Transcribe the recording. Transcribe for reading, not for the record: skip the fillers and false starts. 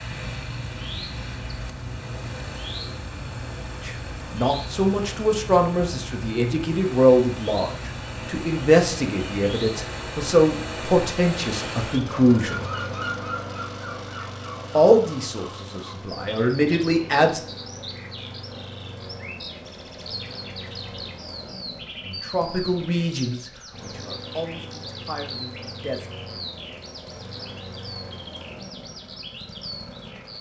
Not so much to astronomers as to the educated world at large, to investigate the evidence for so portentous a conclusion. All these sources of supply are admittedly in tropical regions which are almost entirely desert.